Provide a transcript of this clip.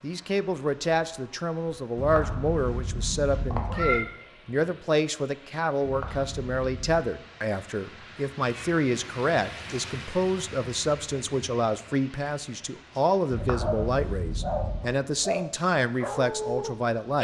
These cables were attached to the terminals of a large motor which was set up in the cave near the place where the cattle were customarily tethered. After, if my theory is correct, is composed of a substance which allows free passage to all of the visible light rays and at the same time reflects ultraviolet light.